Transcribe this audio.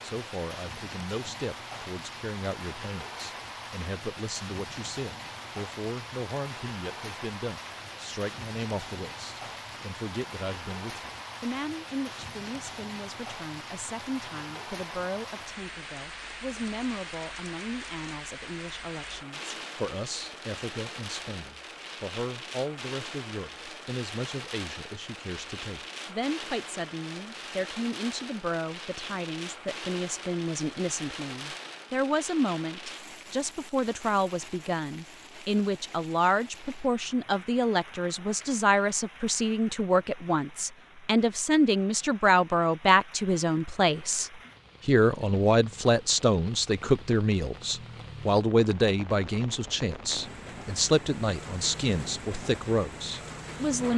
So far, I've taken no step towards carrying out your plans, and have but listened to what you said. Therefore, no harm can yet have been done. Strike my name off the list, and forget that I've been with you. The manner in which Phineas Finn was returned a second time for the borough of Tankerville was memorable among the annals of English elections. For us, Africa and Spain. For her, all the rest of Europe, and as much of Asia as she cares to take. Then, quite suddenly, there came into the borough the tidings that Phineas Finn was an innocent man. There was a moment, just before the trial was begun, in which a large proportion of the electors was desirous of proceeding to work at once, and of sending Mr. Browborough back to his own place. Here, on wide flat stones, they cooked their meals, whiled away the day by games of chance, and slept at night on skins or thick rugs. Was